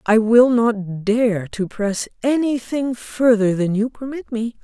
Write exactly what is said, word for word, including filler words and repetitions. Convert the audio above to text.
I will not dare to press anything further than you permit me.